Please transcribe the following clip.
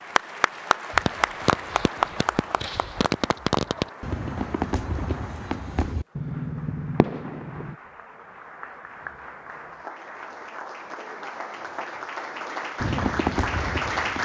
(no speech)